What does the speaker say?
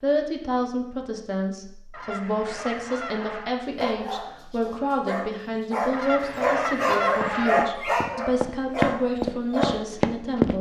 30,000 Protestants, of both sexes and of every age, were crowded behind the bulwarks of the city of refuge, by sculpture graved for niches in a temple.